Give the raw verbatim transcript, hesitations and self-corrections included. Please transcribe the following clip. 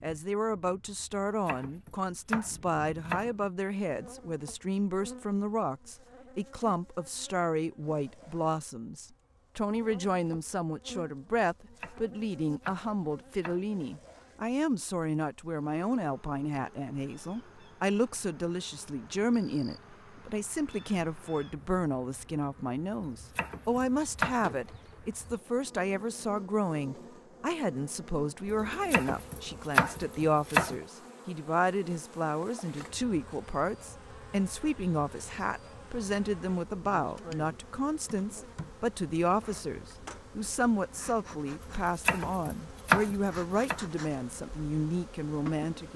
As they were about to start on, Constance spied high above their heads, where the stream burst from the rocks, a clump of starry white blossoms. Tony rejoined them somewhat short of breath, but leading a humbled Fidolini. "I am sorry not to wear my own alpine hat, Aunt Hazel. I look so deliciously German in it, but I simply can't afford to burn all the skin off my nose. Oh, I must have it. It's the first I ever saw growing. I hadn't supposed we were high enough." She glanced at the officers. He divided his flowers into two equal parts, and sweeping off his hat, presented them with a bow, not to Constance, but to the officers, who somewhat sulkily passed them on. "Where you have a right to demand something unique and romantic